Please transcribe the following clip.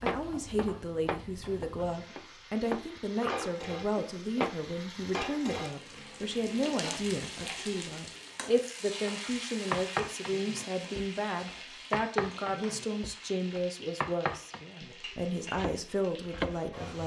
I always hated the lady who threw the glove, and I think the knight served her well to leave her when he returned the glove, for she had no idea of true love. If the confusion in Edric's rooms had been bad, that in Cardlestone's chambers was worse, and his eyes filled with the light of love.